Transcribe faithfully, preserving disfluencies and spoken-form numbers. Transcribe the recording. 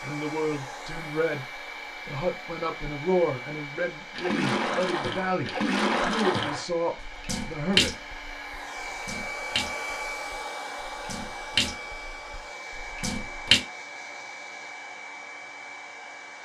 and the world turned red. The hut went up in a roar, and a red lady out of the valley flew and saw the hermit.